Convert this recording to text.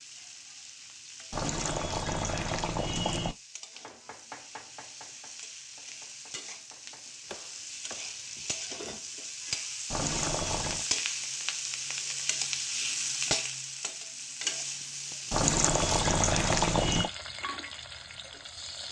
(no speech)